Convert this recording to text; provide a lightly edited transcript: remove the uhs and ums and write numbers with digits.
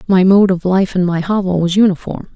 My mode of life in my hovel was uniform.